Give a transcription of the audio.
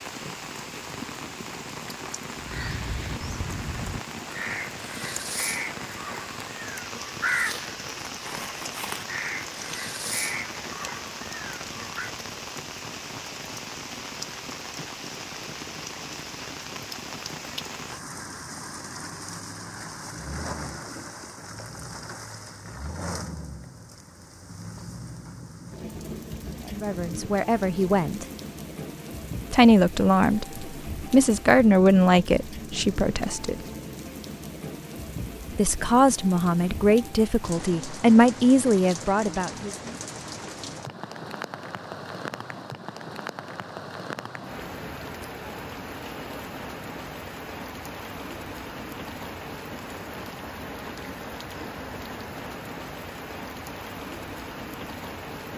Reverence wherever he went. Tiny looked alarmed. Mrs. Gardner wouldn't like it, she protested. This caused Muhammad great difficulty and might easily have brought about his...